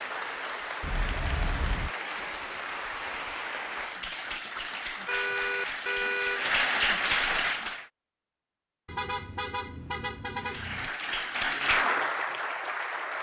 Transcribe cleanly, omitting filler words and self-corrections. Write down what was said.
(no speech)